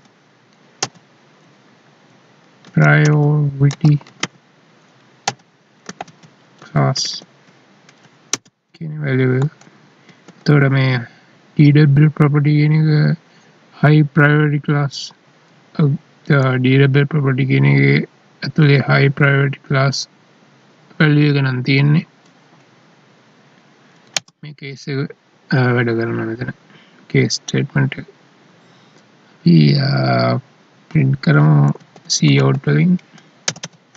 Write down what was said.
priority class කියන variable. එතකොට මේ DW property කියන එක high priority class DW property කියන එකේ ඇතුලේ high priority class value එක නම් තියෙන්නේ. මේ case එක වැඩ කරනවා මෙතන. case statement එක. print කරමු cout වලින්